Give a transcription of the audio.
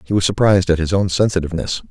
He was surprised at his own sensitiveness.